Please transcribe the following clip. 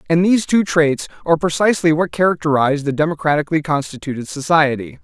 And these two traits are precisely what characterize the democratically constituted society.